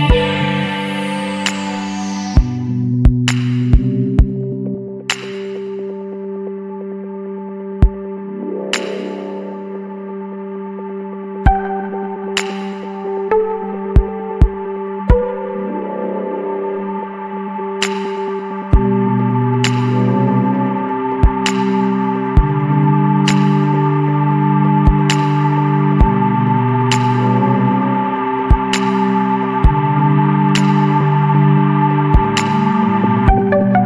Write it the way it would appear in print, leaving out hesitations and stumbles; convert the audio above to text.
(no speech)